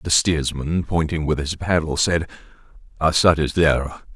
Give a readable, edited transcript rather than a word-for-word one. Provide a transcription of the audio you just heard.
The steersman, pointing with his paddle, said, "Our sight is there.